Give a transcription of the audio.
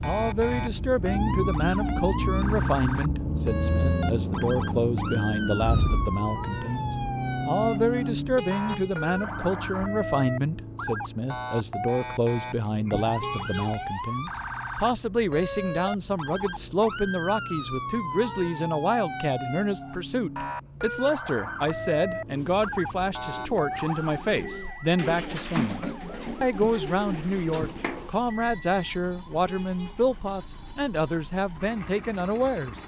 All very disturbing to the man of culture and refinement, said Smith, as the door closed behind the last of the malcontents. All very disturbing to the man of culture and refinement, said Smith, as the door closed behind the last of the malcontents. Possibly racing down some rugged slope in the Rockies with 2 grizzlies and a wildcat in earnest pursuit. It's Lester, I said, and Godfrey flashed his torch into my face, then back to Swain's. I goes round New York. Comrades Asher, Waterman, Philpotts, and others have been taken unawares.